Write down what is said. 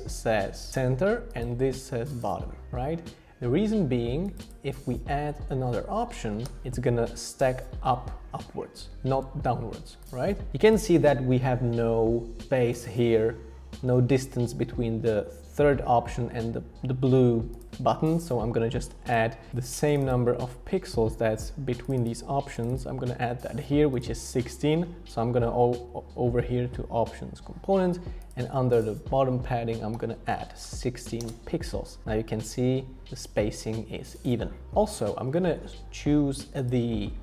says center and this says bottom, right? The reason being, if we add another option, it's gonna stack upwards, not downwards, right? You can see that we have no space here, no distance between the third option and the blue button. So I'm gonna just add the same number of pixels that's between these options. I'm gonna add that here, which is 16. So I'm gonna over here to options component, and under the bottom padding, I'm gonna add 16 pixels. Now you can see the spacing is even. Also, I'm gonna choose the